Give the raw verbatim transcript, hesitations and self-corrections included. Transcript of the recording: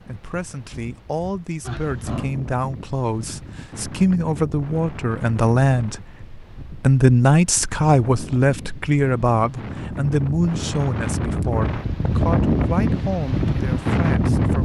and presently all these birds came down close, skimming over the water and the land, and the night sky was left clear above, and the moon shone as before, caught right home to their friends from